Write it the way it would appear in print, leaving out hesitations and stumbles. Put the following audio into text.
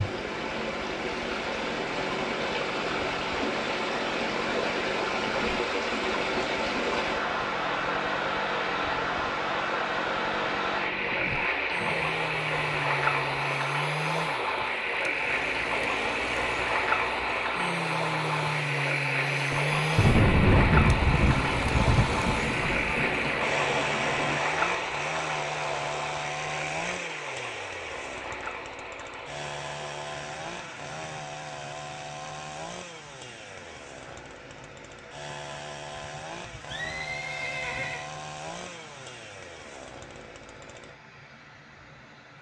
(no speech)